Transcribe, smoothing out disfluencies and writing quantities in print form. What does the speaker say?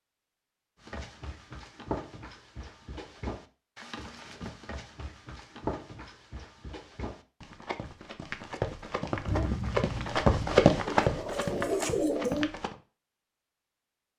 (no speech)